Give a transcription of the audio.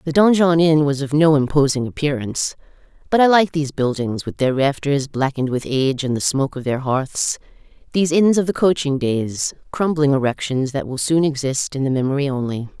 The Donjon Inn was of no imposing appearance, but I liked these buildings with their rafters blackened with age and the smoke of their hearths, these inns of the coaching days, crumbling erections that will soon exist in the memory only.